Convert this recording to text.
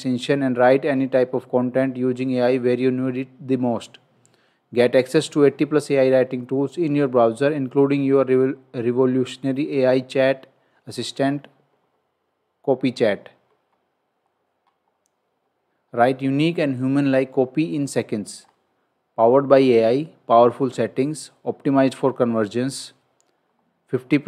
extension and write any type of content using AI where you need it the most. Get access to 80+ AI writing tools in your browser, including your revolutionary AI chat assistant, CopyChat. Write unique and human-like copy in seconds. Powered by AI, powerful settings, optimized for conversions, 50%